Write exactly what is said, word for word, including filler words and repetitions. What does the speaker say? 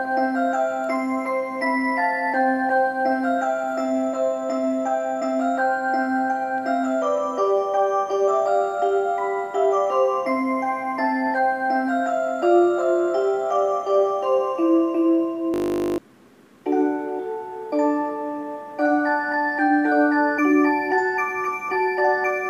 (no speech)